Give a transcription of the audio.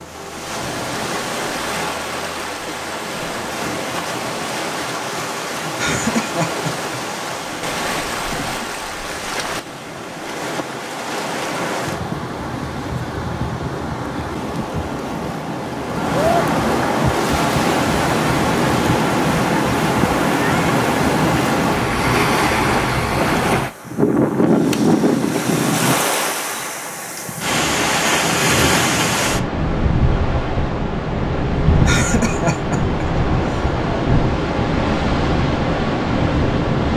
(no speech)